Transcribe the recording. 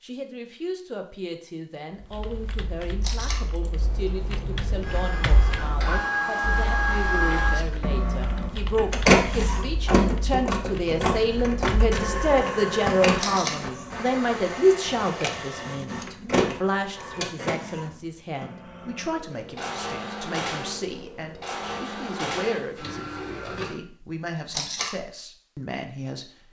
She had refused to appear till then, owing to her implacable hostility to Pselbonikhov's father, but to that we will refer later. He broke off his speech and turned to the assailant who had disturbed the general harmony. They might at least shout at this minute. It flashed through His Excellency's head. We try to make him understand, to make him see, and if he is aware of his inferiority, we may have some success. Man, he has